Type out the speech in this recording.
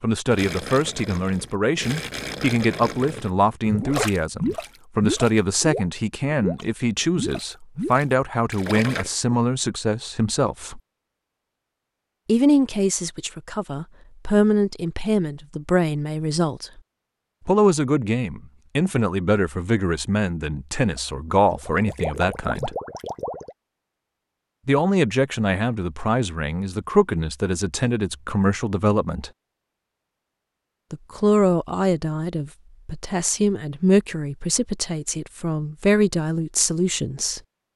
From the study of the first, he can learn inspiration. He can get uplift and lofty enthusiasm. From the study of the second, he can, if he chooses, find out how to win a similar success himself. Even in cases which recover, permanent impairment of the brain may result. Polo is a good game, infinitely better for vigorous men than tennis or golf or anything of that kind. The only objection I have to the prize ring is the crookedness that has attended its commercial development. The chloroiodide of potassium and mercury precipitates it from very dilute solutions.